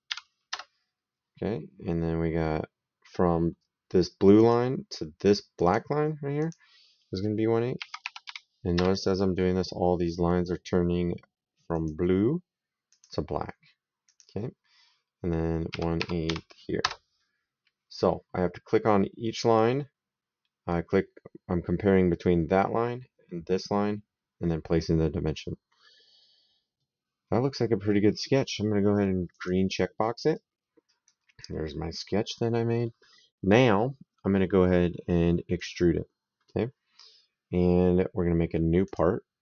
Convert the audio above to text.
Okay, and then we got from this blue line to this black line right here is going to be 1/8. And notice as I'm doing this, all these lines are turning from blue to black. Okay, and then 1/8 here. So I have to click on each line. I'm comparing between that line and this line, and then placing the dimension. That looks like a pretty good sketch. I'm going to go ahead and green checkbox it. There's my sketch that I made. Now I'm going to go ahead and extrude it. Okay, and we're going to make a new part.